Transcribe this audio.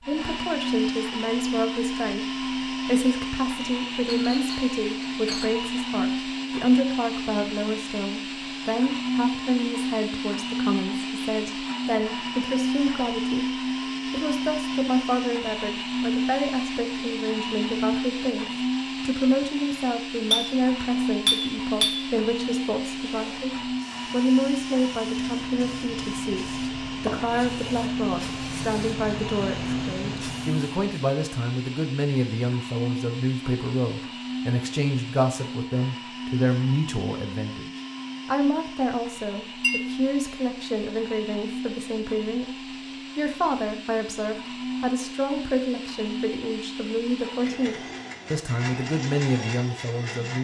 in proportion to his immense worldly strength, is his capacity for the immense pity which breaks his heart. The under-clerk bowed lower still. Then, half turning his head towards the Commons, he said, then, with restrained gravity, "It was thus that my father endeavoured, by the very aspect and arrangement of outward things, to promote in himself the imaginary presence of the epoch in which his thoughts divided. When the noise made by the trampling of feet had ceased, the crier of the black rod, standing by the door, exclaimed." He was acquainted by this time with a good many of the young fellows of Newspaper Row, and exchanged gossip with them to their mutual advantage. I remarked there also a curious collection of engravings of the same period. Your father, I observed, had a strong predilection for the age of Louis XIV. This time with a good many of the young fellows of